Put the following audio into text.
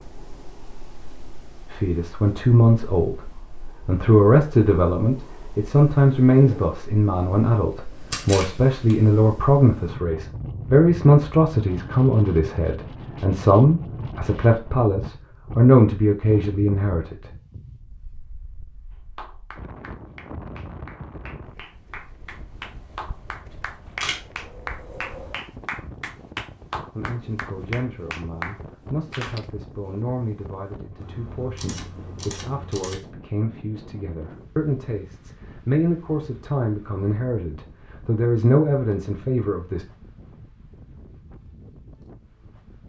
fetus when 2 months old, and through arrested development it sometimes remains thus in man when adult, more especially in the lower prognathous race. Various monstrosities come under this head, and some, as a cleft palate, are known to be occasionally inherited. An ancient progenitor of man must have had this bone normally divided into 2 portions, which afterwards became fused together. Certain tastes may in the course of time become inherited, though there is no evidence in favour of this.